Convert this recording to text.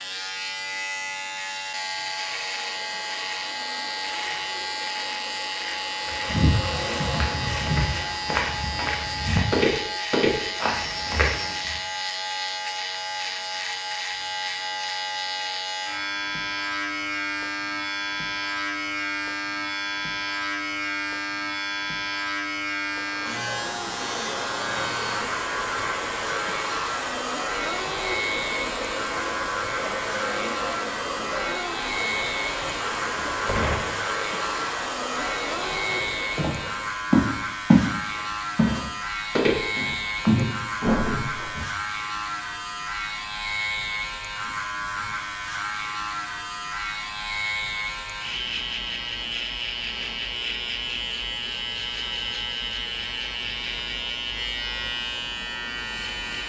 (no speech)